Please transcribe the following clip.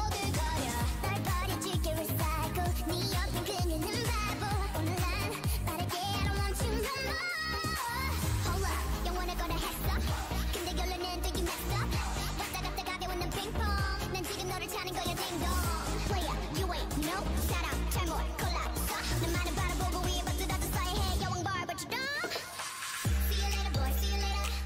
(no speech)